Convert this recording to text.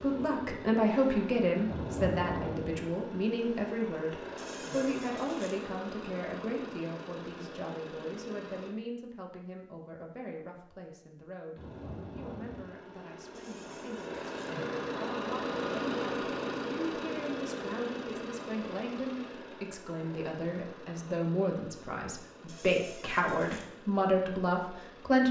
"Good luck, and I hope you get him," said that individual, meaning every word, for he had already come to care a great deal for these jolly boys who had been the means of helping him over a very rough place in the road. "You remember that I sprained my ankle yesterday. You hearing this rowdy business, Frank Langdon?" exclaimed the other, as though more than surprised. "Big coward," muttered Bluff, clenching